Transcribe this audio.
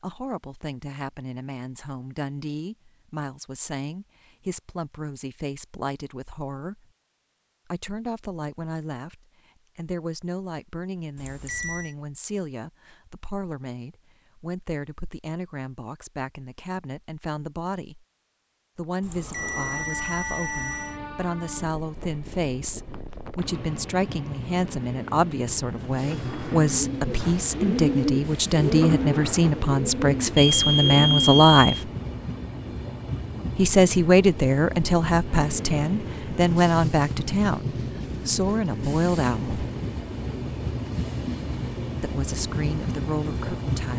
"A horrible thing to happen in a man's home, Dundee," Miles was saying, his plump rosy face blighted with horror. "I turned off the light when I left, and there was no light burning in there this morning when Celia, the parlor maid, went there to put the anagram box back in the cabinet and found the body. The one visible eye was half open, but on the sallow, thin face, which had been strikingly handsome in an obvious sort of way, was a peace and dignity which Dundee had never seen upon Sprague's face when the man was alive. He says he waited there until 10:30, then went on back to town, sore and a boiled owl." That was a screen of the roller curtain tie